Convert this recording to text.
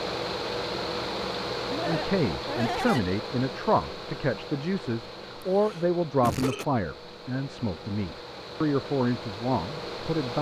encase and terminate in a trough to catch the juices, or they will drop in the fire and smoke the meat. 3 or 4 inches long, put it back